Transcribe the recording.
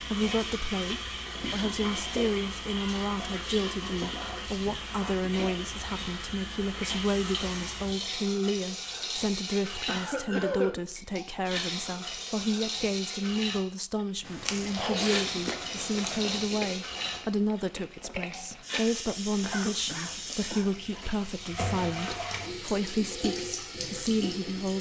Have we got the plague, or has your mysterious inamorata jilted you, or what other annoyance has happened to make you look as woebegone as old King Lear, sent adrift by his tender daughters to take care of himself? While he yet gazed in mingled astonishment and incredulity, the scene faded away, and another took its place. There is but one condition, that he will keep perfectly silent, for if he speaks, the scene he beholds